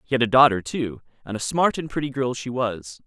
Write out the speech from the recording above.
He had a daughter, too, and a smart and pretty girl she was.